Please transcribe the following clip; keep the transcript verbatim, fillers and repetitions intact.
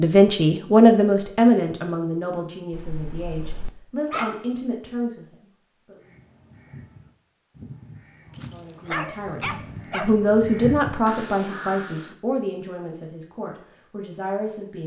Da Vinci, one of the most eminent among the noble geniuses of the age, lived on intimate terms with him, but a gloomy tyrant, of whom those who did not profit by his vices or the enjoyments of his court were desirous of being